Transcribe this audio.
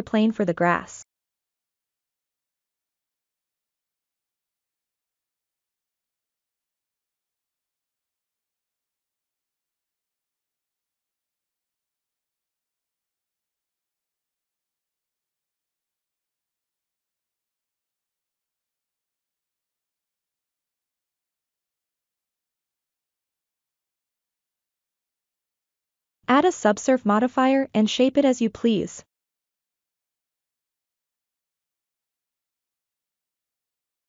plain for the grass. Add a subsurf modifier and shape it as you please.